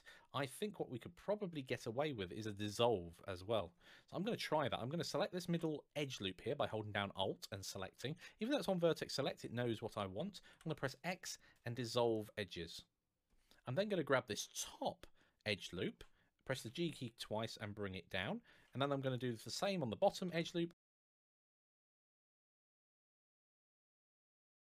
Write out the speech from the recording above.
I think what we could probably get away with is a dissolve as well. So I'm going to try that. I'm going to select this middle edge loop here by holding down Alt and selecting. Even though it's on vertex select, it knows what I want. I'm going to press X and dissolve edges. I'm then going to grab this top edge loop, press the G key twice and bring it down. And then I'm going to do the same on the bottom edge loop.